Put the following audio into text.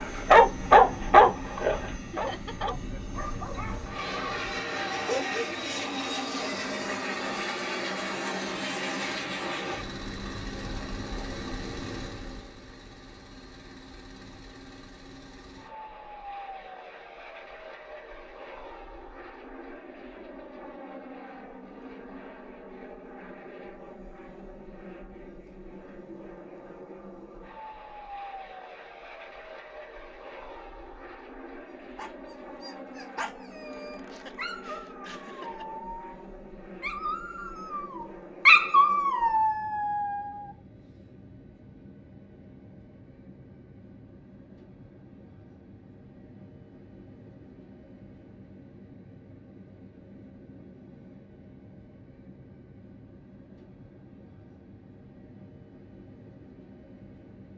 (no speech)